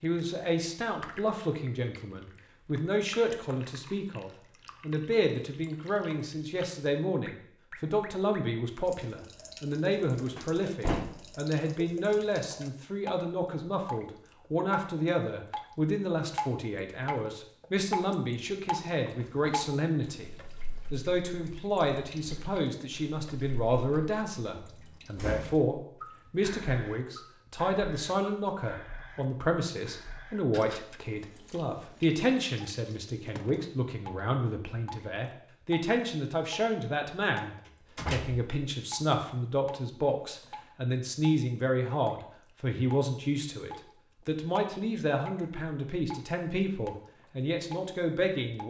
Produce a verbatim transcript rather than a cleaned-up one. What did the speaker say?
He was a stout, bluff-looking gentleman, with no shirt-collar to speak of, and a beard that had been growing since yesterday morning, for Doctor Lumbey was popular, and the neighbourhood was prolific, and there had been no less than three other knockers muffled, one after the other, within the last forty-eight hours. Mister Lumbey shook his head with great solemnity, as though to imply that he supposed that she must have been rather a dazzler, and therefore Mister Kenwigs tied up the silent knocker on the premises in a white kid glove. "The attention," said Mister Kenwigs, looking round with a plaintive air, "the attention that I've shown to that man," taking a pinch of snuff from the doctor's box, and then sneezing very hard, for he wasn't used to it, "that might leave their hundred pound apiece to ten people, and yet not go begging